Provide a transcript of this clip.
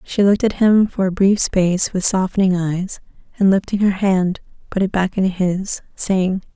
She looked at him for a brief space with softening eyes, and lifting her hand, put it back in his, saying,